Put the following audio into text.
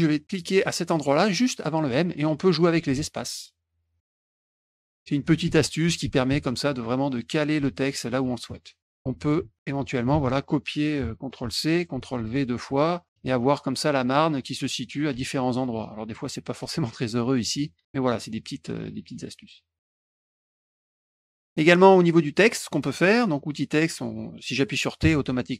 Je vais cliquer à cet endroit-là, juste avant le M, et on peut jouer avec les espaces. C'est une petite astuce qui permet comme ça de vraiment de caler le texte là où on souhaite. On peut éventuellement voilà, copier CTRL-C, CTRL-V 2 fois, et avoir comme ça la marne qui se situe à différents endroits. Alors des fois, c'est pas forcément très heureux ici, mais voilà, c'est des petites astuces. Également au niveau du texte, ce qu'on peut faire, donc outil texte, si j'appuie sur T, automatiquement,